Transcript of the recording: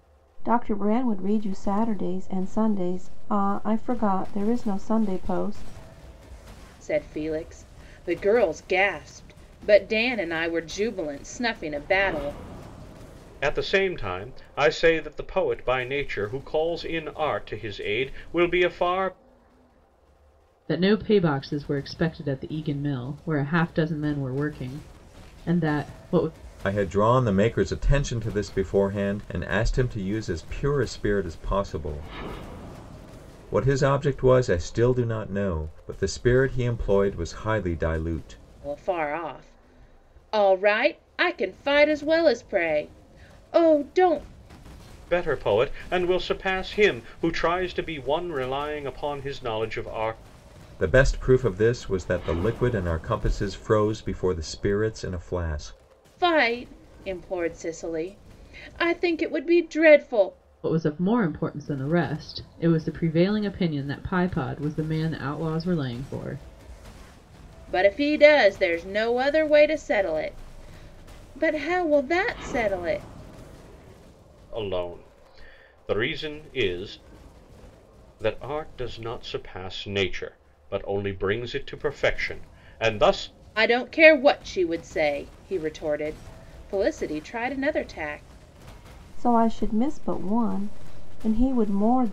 Dr. Brand would read you Saturdays and Sundays. Ah, I forgot, there is no Sunday post," said Felix. The girls gasped, but Dan and I were jubilant, snuffing a battle. "At the same time, I say that the poet by nature who calls in art to his aid will be a far—" That no payboxes were expected at the Egan Mill, where a half-dozen men were working, and that, what I had drawn the maker's attention to this beforehand, and asked him to use as pure a spirit as possible. What his object was I still do not know, but the spirit he employed was highly dilute. Far off. "All right, I can fight as well as pray. Oh, don't—" "Better poet, and will surpass him who tries to be one relying upon his knowledge of art." The best proof of this was that the liquid in our compasses froze before the spirits in a flask. "Fight," implored Cicely. "I think it would be dreadful." What was of more importance than the rest, it was the prevailing opinion that Pye Pod was the man the outlaws were laying for. "But if he does, there's no other way to settle it." "But how will that settle it?" "Alone. The reason is that art does not surpass nature, but only brings it to perfection, and thus—" "I don't care what she would say," he retorted. Felicity tried another tack. "So I should miss but one, and he would more